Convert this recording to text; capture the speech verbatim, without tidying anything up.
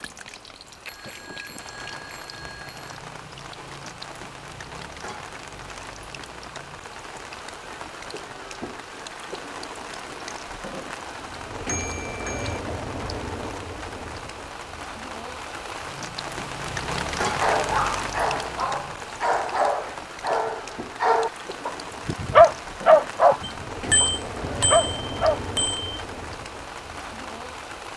(no speech)